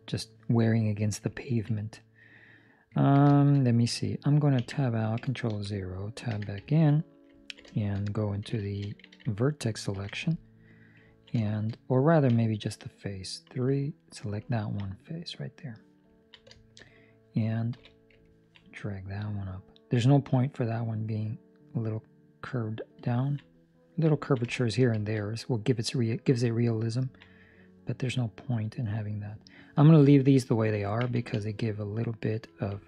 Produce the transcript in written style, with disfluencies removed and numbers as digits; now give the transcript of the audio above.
just wearing against the pavement. Let me see. I'm going to tab out, Control 0, tab back in, and go into the vertex selection, and or rather maybe just the face. 3, select that one face right there, and drag that one up. There's no point for that one being a little curved down. Little curvatures here and there will gives it realism, but there's no point in having that. I'm going to leave these the way they are because they give a little bit of